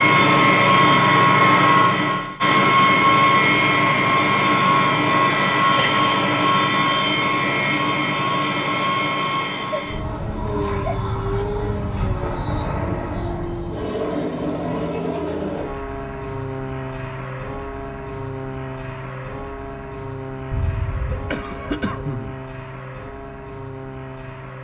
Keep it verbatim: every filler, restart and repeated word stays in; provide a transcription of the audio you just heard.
(no speech)